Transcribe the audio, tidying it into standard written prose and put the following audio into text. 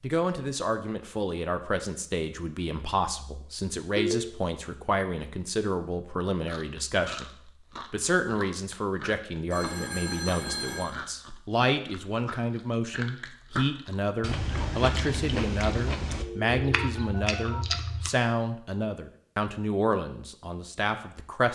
To go into this argument fully at our present stage would be impossible, since it raises points requiring a considerable preliminary discussion. But certain reasons for rejecting the argument may be noticed at once. Light is one kind of motion, heat another, electricity another, magnetism another, sound another. Down to New Orleans, on the staff of the Crest